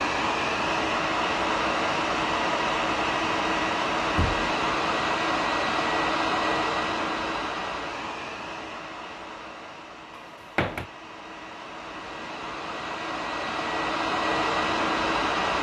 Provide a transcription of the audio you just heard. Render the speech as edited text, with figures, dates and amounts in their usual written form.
(no speech)